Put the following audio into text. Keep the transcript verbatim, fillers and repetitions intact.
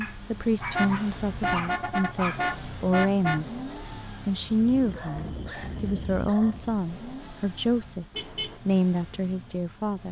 The priest turned himself about, and said, "Oremus." And she knew how he was her own son, her Joseph, named after his dear father.